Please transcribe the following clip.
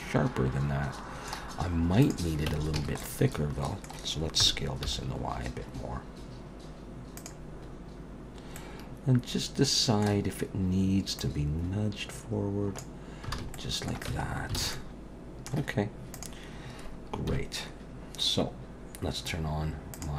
sharper than that. I might need it a little bit thicker though, so let's scale this in the Y a bit more. And just decide if it needs to be nudged forward, just like that. Okay, great. So let's turn on my